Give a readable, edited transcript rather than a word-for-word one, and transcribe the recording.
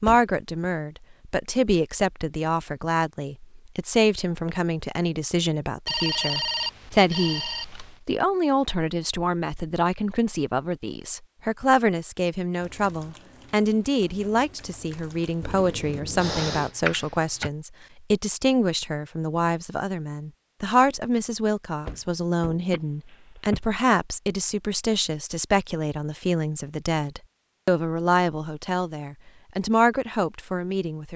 Margaret demurred, but Tibby accepted the offer gladly. It saved him from coming to any decision about the future. Said he, "The only alternatives to our method that I can conceive of are these." Her cleverness gave him no trouble, and indeed he liked to see her reading poetry or something about social questions. It distinguished her from the wives of other men. The heart of Mrs. Wilcox was alone hidden, and perhaps it is superstitious to speculate on the feelings of the dead. Of a reliable hotel there, and Margaret hoped for a meeting with her